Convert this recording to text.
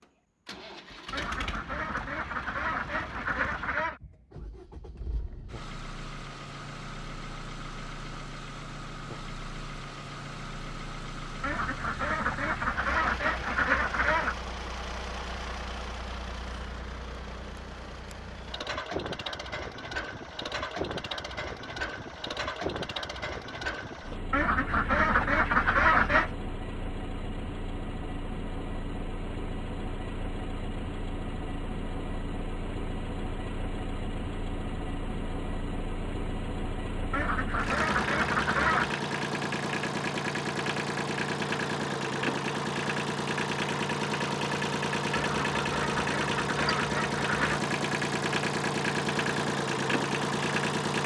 (no speech)